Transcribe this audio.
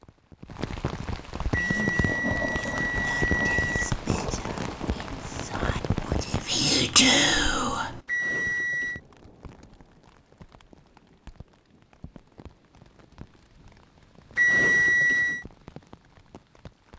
(no speech)